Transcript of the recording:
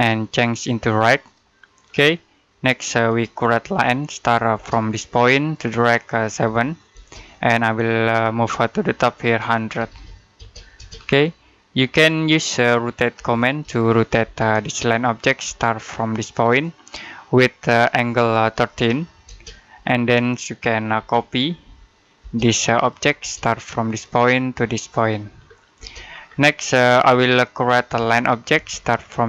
and change into right. Okay, next we correct line, start from this point to drag 7, and I will move to the top here 100. Okay, you can use rotate command to rotate this line object, start from this point with angle 13, and then you can copy this object, start from this point to this point. Next I will correct a line object, start from